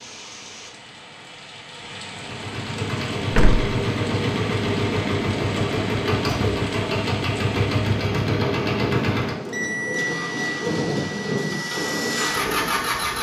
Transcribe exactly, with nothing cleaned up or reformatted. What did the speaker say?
(no speech)